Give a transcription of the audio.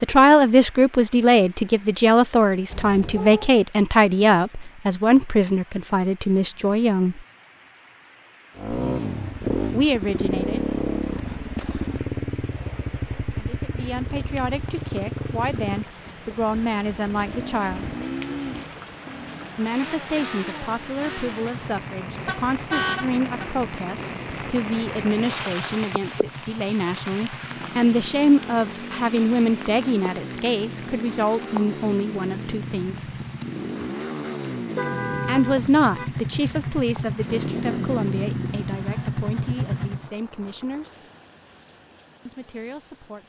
The trial of this group was delayed to give the jail authorities time to vacate and tidy up, as one prisoner confided to Miss Joy Young. We originated. And if it be unpatriotic to kick, why then, the grown man is unlike the child. The manifestations of popular approval of suffrage, the constant stream of protests to the administration against its delay nationally, and the shame of having women begging at its gates could result in only one of two things. And was not the Chief of Police of the District of Columbia a direct appointee of these same commissioners? Material support